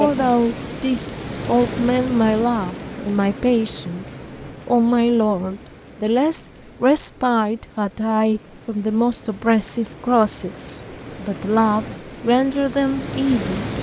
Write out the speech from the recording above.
Although this augment my love and my patience, O my Lord, the less respite had I from the most oppressive crosses, but love rendered them easy